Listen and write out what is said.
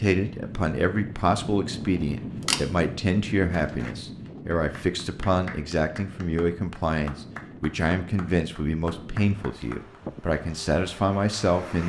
meditated upon every possible expedient that might tend to your happiness, ere I fixed upon exacting from you a compliance which I am convinced will be most painful to you. But I can satisfy myself in